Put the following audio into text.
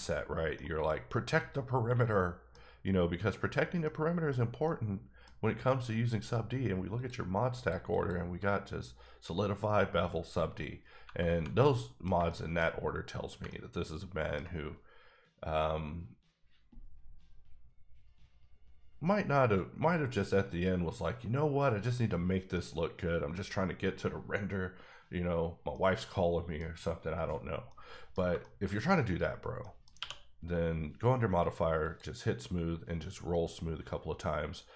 set, right? You're like, protect the perimeter, you know, because protecting the perimeter is important when it comes to using sub D. And we look at your mod stack order and we got just solidify, bevel, sub D. And those mods in that order tells me that this is a man who might have just at the end was like, you know what, I just need to make this look good. I'm just trying to get to the render. You know, my wife's calling me or something, I don't know. But if you're trying to do that, bro, then go under modifier, just hit smooth and just roll smooth a couple of times.